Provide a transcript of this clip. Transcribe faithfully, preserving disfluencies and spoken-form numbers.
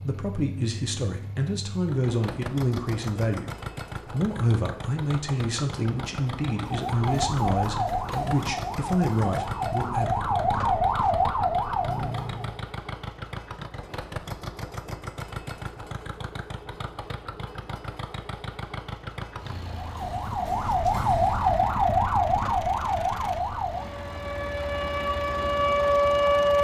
The property is historic, and as time goes on it will increase in value. Moreover, I may tell you something which indeed is mesmerising, which, if I am right, will add.